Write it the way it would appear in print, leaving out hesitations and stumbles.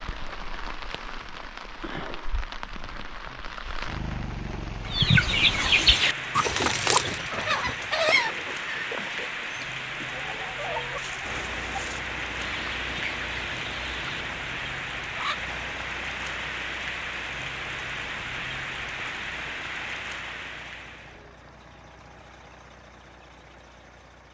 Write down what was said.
(no speech)